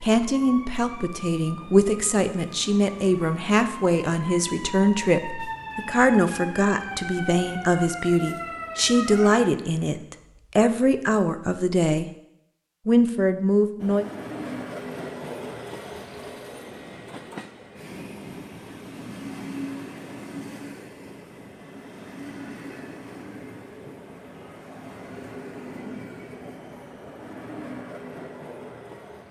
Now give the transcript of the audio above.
Panting and palpitating with excitement, she met Abram halfway on his return trip. The cardinal forgot to be vain of his beauty. She delighted in it every hour of the day. Winfried moved